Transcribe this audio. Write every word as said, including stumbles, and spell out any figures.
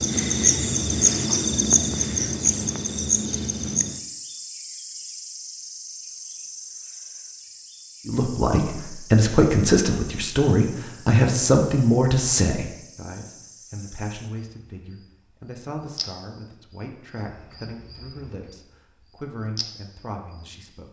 look like, and is quite consistent with your story, I have something more to say. Eyes and the passion-wasted figure, and I saw the scar with its white track cutting through her lips, quivering and throbbing as she spoke.